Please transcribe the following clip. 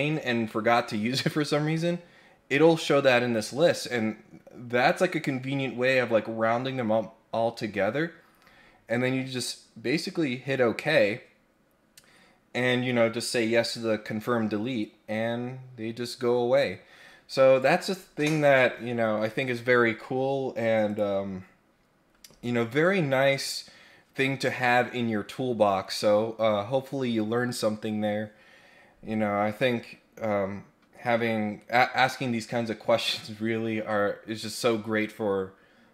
and forgot to use it for some reason, it'll show that in this list. And that's like a convenient way of like rounding them up all together. And then you just basically hit OK. And, you know, just say yes to the confirm delete, and they just go away. So that's a thing that, you know, I think is very cool and, you know, very nice thing to have in your toolbox. So hopefully you learned something there. You know, I think asking these kinds of questions really is just so great for